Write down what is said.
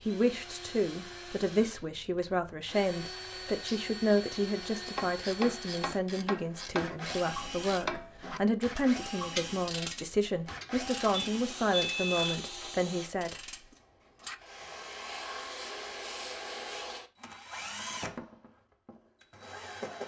He wished, too, but of this wish he was rather ashamed, that she should know that he had justified her wisdom in sending Higgins to him to ask for work, and had repented him of his morning's decision. Mr. Thornton was silent for a moment. Then he said,